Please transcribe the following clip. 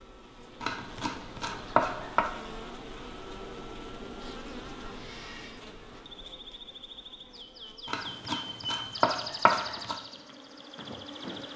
(no speech)